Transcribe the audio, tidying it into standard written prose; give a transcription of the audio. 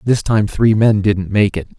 This time 3 men didn't make it.